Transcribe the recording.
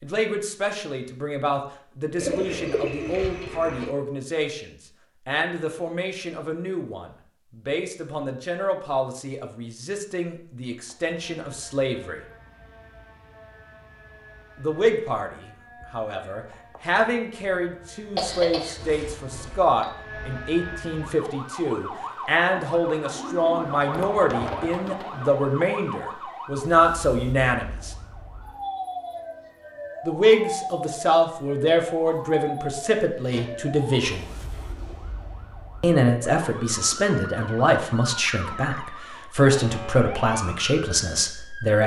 It labored specially to bring about the dissolution of the old party organizations and the formation of a new one, based upon the general policy of resisting the extension of slavery. The Whig Party, however, having carried 2 slave states for Scott in 1852 and holding a strong minority in the remainder, was not so unanimous. The Whigs of the South were therefore driven precipitately to division. And its effort be suspended, and life must shrink back, first into protoplasmic shapelessness,